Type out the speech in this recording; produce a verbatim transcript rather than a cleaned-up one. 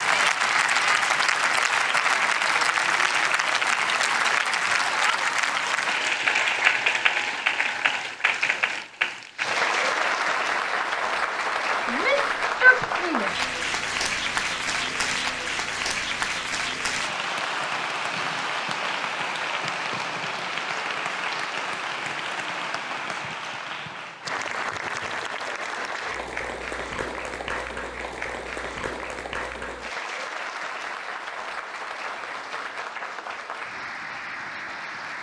(no speech)